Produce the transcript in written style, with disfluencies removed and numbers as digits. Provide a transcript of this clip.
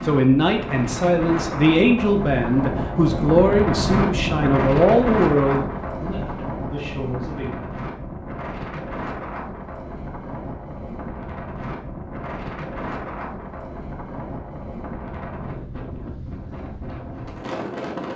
So in night and silence, the angel band, whose glory was soon to shine over all the world, left the shores of England.